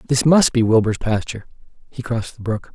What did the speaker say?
This must be Wilbur's pasture. He crossed the brook.